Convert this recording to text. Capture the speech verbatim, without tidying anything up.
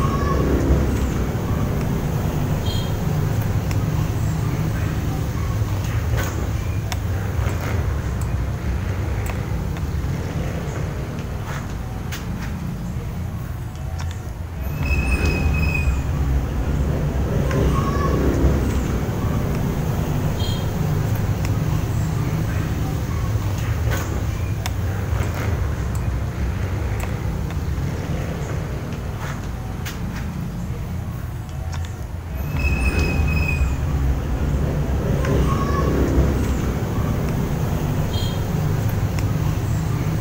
(no speech)